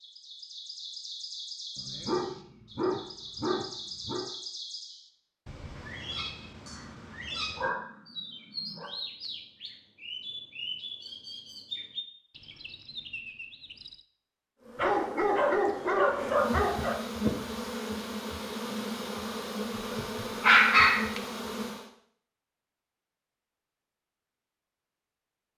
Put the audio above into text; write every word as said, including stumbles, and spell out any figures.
(no speech)